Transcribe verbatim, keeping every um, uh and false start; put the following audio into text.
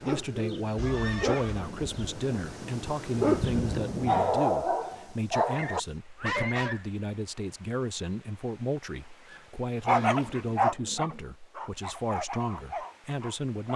Yesterday, while we were enjoying our Christmas dinner and talking about things that we would do, Major Anderson, who commanded the United States garrison in Fort Moultrie, quietly moved it over to Sumter, which is far stronger. Anderson would not